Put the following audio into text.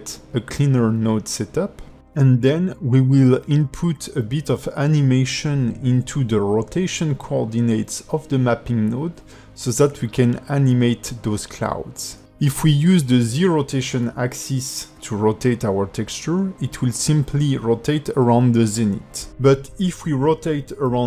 a cleaner node setup. And then we will input a bit of animation into the rotation coordinates of the mapping node so that we can animate those clouds. If we use the Z rotation axis to rotate our texture, it will simply rotate around the zenith. But if we rotate around